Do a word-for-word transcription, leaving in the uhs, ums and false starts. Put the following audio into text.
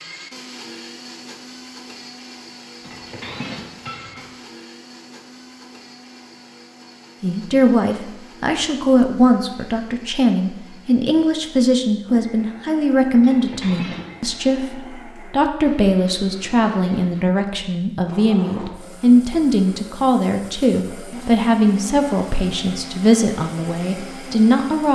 Dear wife, I shall go at once for Doctor Channing, an English physician who has been highly recommended to me. Mischief. Doctor Bayless was traveling in the direction of Viamede, intending to call there too, but having several patients to visit on the way, did not arrive